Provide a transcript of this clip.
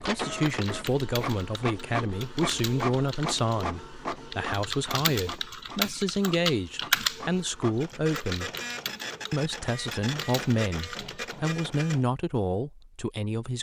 Constitutions for the government of the Academy were soon drawn up and signed. The house was hired, masters engaged, and the school opened. Most taciturn of men, and was known not at all to any of his